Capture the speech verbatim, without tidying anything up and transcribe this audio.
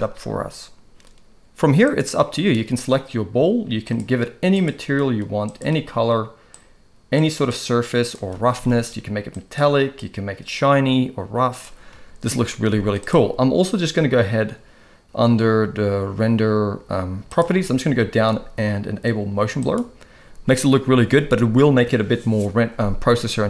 up for us. From here, it's up to you. You can select your bowl. You can give it any material you want, any color, any sort of surface or roughness. You can make it metallic, you can make it shiny or rough. This looks really, really cool. I'm also just going to go ahead under the render um, properties. I'm just going to go down and enable motion blur. Makes it look really good, but it will make it a bit more um, processor